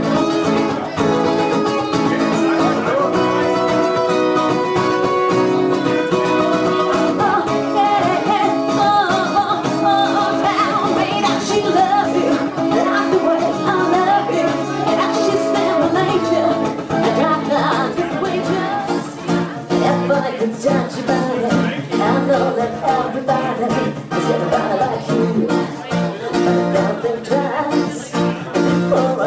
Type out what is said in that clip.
(no speech)